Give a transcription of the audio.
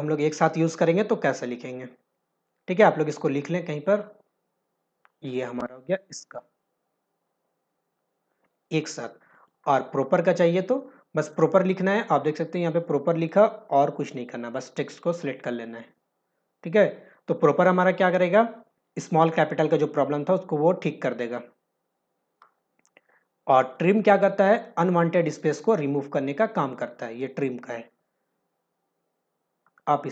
हम लोग एक साथ यूज करेंगे तो कैसे लिखेंगे, ठीक है। आप लोग इसको लिख लें कहीं पर, ये हमारा हो गया इसका एक साथ। और प्रॉपर का चाहिए तो बस प्रॉपर लिखना है, आप देख सकते हैं यहाँ पे प्रॉपर लिखा और कुछ नहीं करना, बस टेक्स्ट को सिलेक्ट कर लेना है, ठीक है। तो प्रॉपर हमारा क्या करेगा, स्मॉल कैपिटल का जो प्रॉब्लम था उसको वो ठीक कर देगा। और ट्रिम क्या करता है, अनवांटेड स्पेस को रिमूव करने का काम करता है, ये ट्रिम का है। आप